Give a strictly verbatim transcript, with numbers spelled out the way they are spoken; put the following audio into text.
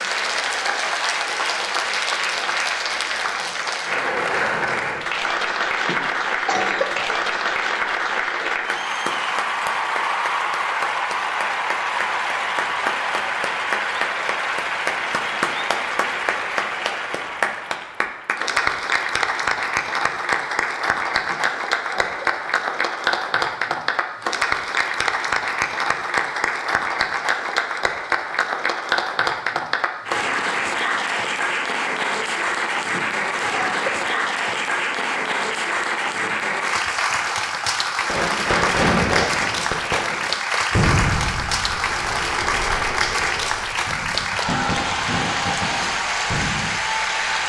(no speech)